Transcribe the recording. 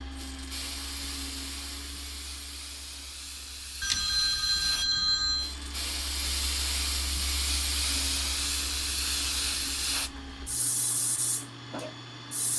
(no speech)